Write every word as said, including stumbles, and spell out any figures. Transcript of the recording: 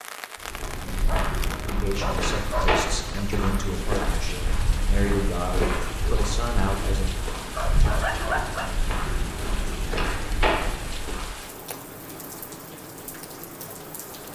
Engaged in sacrifices, entered into a partnership, married a daughter, put a son out as a...